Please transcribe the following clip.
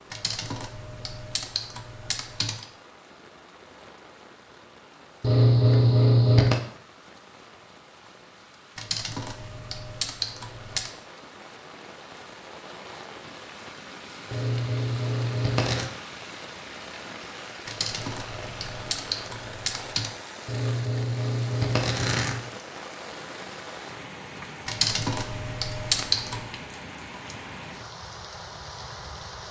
(no speech)